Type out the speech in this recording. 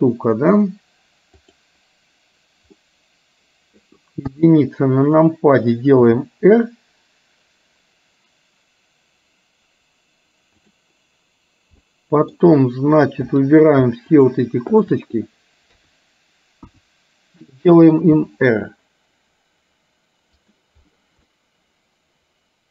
штука, да? Единица на нампаде делаем R. Потом, значит, выбираем все вот эти косточки. Делаем им R.